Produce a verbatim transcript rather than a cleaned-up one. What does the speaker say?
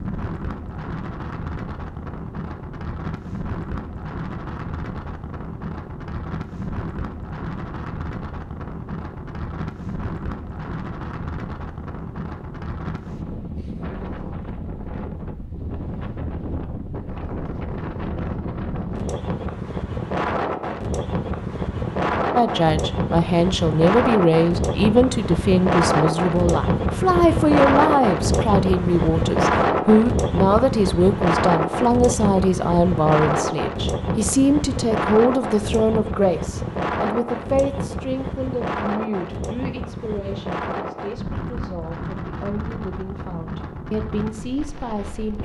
Judge, my hand shall never be raised, even to defend this miserable life. Fly for your lives, cried Henry Waters, who, now that his work was done, flung aside his iron bar and sledge. He seemed to take hold of the throne of grace, and with a faith strengthened and renewed, drew inspiration for his desperate resolve from the only living fount. He had been seized by a scent